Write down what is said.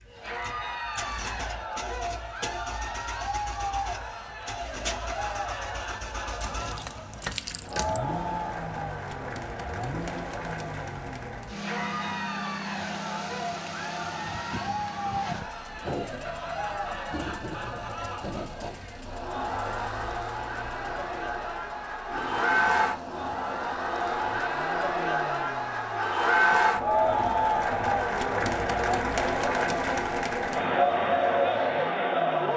(no speech)